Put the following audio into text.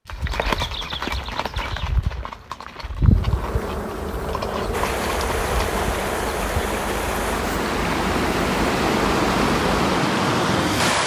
(no speech)